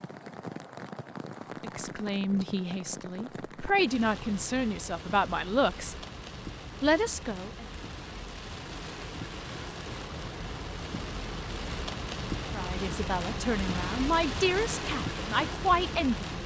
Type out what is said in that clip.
exclaimed he hastily. "Pray do not concern yourself about my looks. Let us go and cried Isabella, turning round. "My dearest Catherine, I quite envy you.